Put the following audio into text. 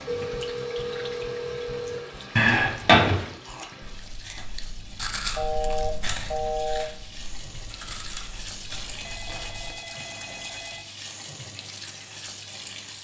(no speech)